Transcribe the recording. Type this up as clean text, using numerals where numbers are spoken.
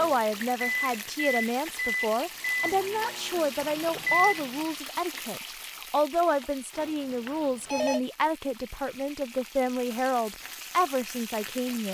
I have never had tea at a manse before, and I'm not sure that I know all the rules of etiquette, although I've been studying the rules given in the etiquette department of the Family Herald ever since I came here.